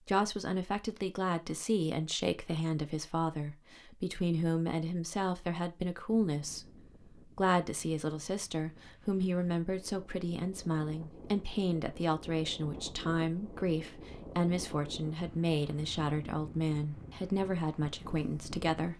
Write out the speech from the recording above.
Jos was unaffectedly glad to see and shake the hand of his father, between whom and himself there had been a coolness. Glad to see his little sister, whom he remembered so pretty and smiling, and pained at the alteration which time, grief, and misfortune had made in the shattered old man. Had never had much acquaintance together.